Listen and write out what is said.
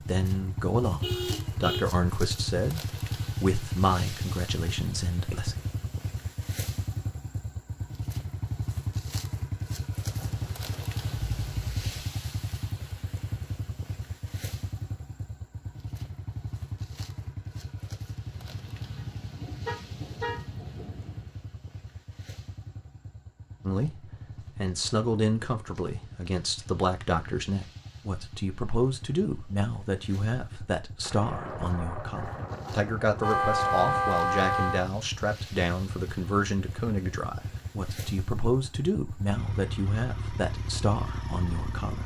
Then go along, Dr. Arnquist said, with my congratulations and blessing. And snuggled in comfortably against the Black Doctor's neck. What do you propose to do now that you have that star on your collar? Tiger got the request off while Jack and Dal strapped down for the conversion to Koenig Drive. What do you propose to do now that you have that star on your collar?